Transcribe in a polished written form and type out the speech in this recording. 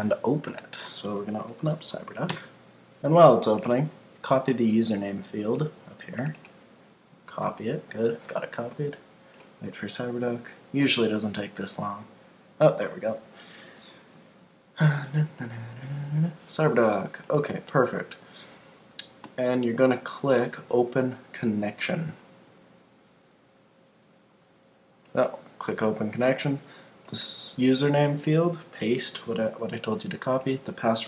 and open it. So we're going to open up CyberDuck. And while it's opening, copy the username field up here. Copy it. Good. Got it copied. Wait for CyberDuck. Usually it doesn't take this long. Oh, there we go. CyberDuck. Okay, perfect. And you're going to click Open Connection. Oh, click Open Connection. This username field, paste what I told you to copy. The password